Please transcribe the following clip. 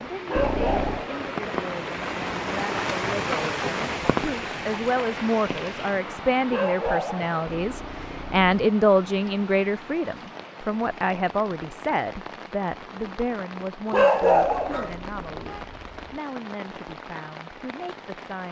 as well as mortals, are expanding their personalities and indulging in greater freedom. From what I have already said, that the Baron was one of those human anomalies, now and then to be found, who make the sign